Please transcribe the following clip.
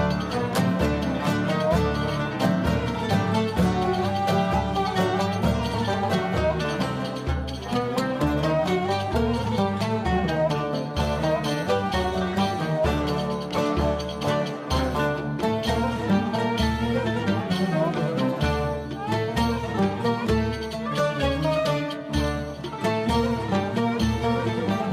(no speech)